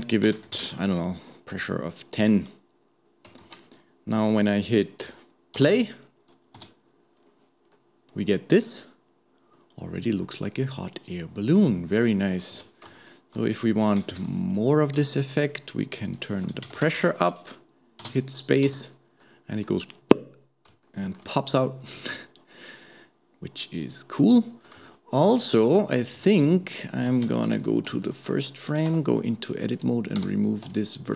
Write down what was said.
give it, I don't know, pressure of 10. Now when I hit play, we get this. Already looks like a hot air balloon. Very nice. So if we want more of this effect, we can turn the pressure up, hit space, and it goes and pops out, which is cool. Also, I think I'm gonna go to the first frame, go into edit mode and remove this